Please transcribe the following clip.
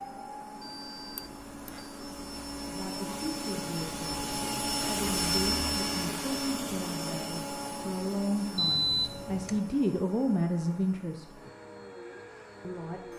As he did of all matters of interest. Light